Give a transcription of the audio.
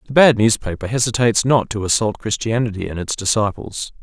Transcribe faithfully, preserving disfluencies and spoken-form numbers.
The bad newspaper hesitates not to assault Christianity and its disciples.